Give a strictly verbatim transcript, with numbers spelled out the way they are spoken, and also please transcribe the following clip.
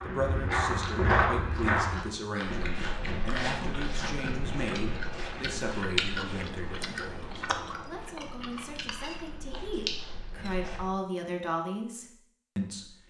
The brother and sister were quite pleased at this arrangement, and after the exchange was made, they separated and went their different ways. Let's all go in search of something to eat, cried all the other dollies.